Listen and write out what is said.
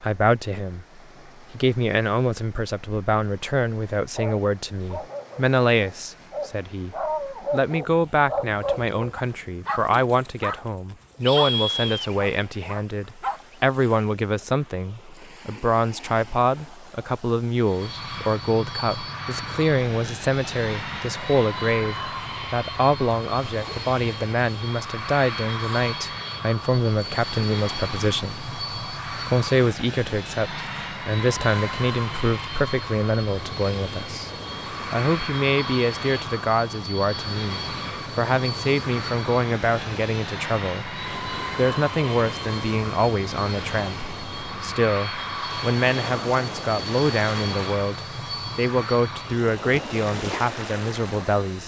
I bowed to him. He gave me an almost imperceptible bow in return without saying a word to me. "Menelaus," said he, "let me go back now to my own country, for I want to get home. No one will send us away empty-handed. Everyone will give us something: a bronze tripod, a couple of mules, or a gold cup." This clearing was a cemetery, this hole a grave, that oblong object the body of the man who must have died during the night. I informed them of Captain Nemo's proposition. Conseil was eager to accept, and this time the Canadian proved perfectly amenable to going with us. "I hope you may be as dear to the gods as you are to me, for having saved me from going about and getting into trouble. There's nothing worse than being always on the tramp. Still, when men have once got low down in the world, they will go through a great deal on behalf of their miserable bellies.